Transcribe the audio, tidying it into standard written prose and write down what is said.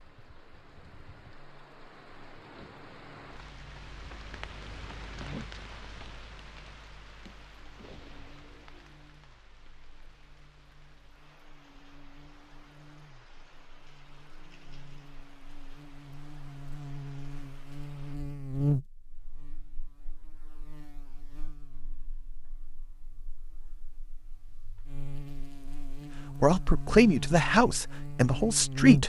Or I'll proclaim you to the house and the whole street.